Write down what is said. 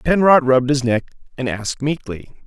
Penrod rubbed his neck and asked meekly,